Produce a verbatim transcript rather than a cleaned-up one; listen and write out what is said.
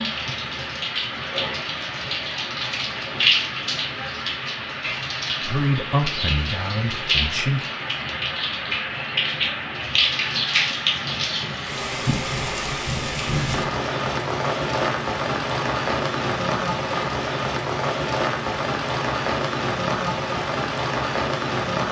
Hurried up and down and cheek.